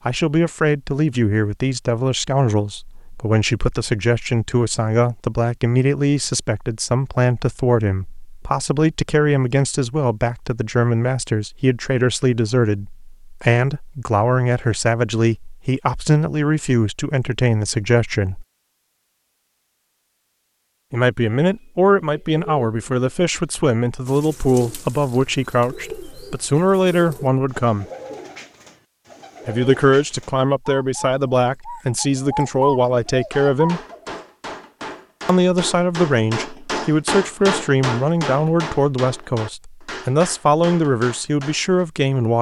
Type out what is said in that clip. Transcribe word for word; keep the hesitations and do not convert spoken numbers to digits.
I shall be afraid to leave you here with these devilish scoundrels." But when she put the suggestion to Usanga, the black immediately suspected some plan to thwart him, possibly to carry him against his will back to the German masters he had traitorously deserted. And, glowering at her savagely, he obstinately refused to entertain the suggestion. It might be a minute, or it might be an hour before the fish would swim into the little pool above which he crouched, but sooner or later one would come. "Have you the courage to climb up there beside the black and seize the control while I take care of him?" On the other side of the range, he would search for a stream running downward toward the west coast, and thus following the rivers he would be sure of game and water.